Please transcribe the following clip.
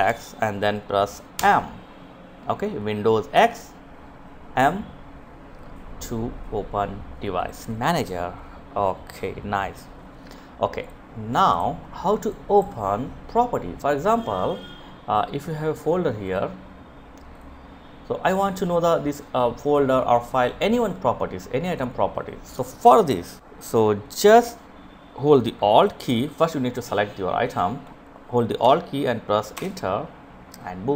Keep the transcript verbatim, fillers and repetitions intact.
X and then press M. Okay, Windows X, M to open device manager. Okay, nice. Okay, now how to open property? For example, uh, if you have a folder here, so I want to know the this uh, folder or file any one properties, any item properties. So for this, so just hold the Alt key. First you need to select your item, hold the Alt key and press enter, and boom.